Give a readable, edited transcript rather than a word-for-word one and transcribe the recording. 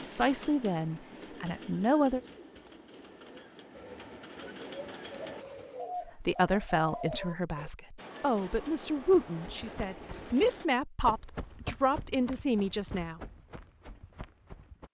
Precisely then, and at no other, the other fell into her basket. "Oh, but Mr. Wooten," she said, "Miss Mapp dropped in to see me just now."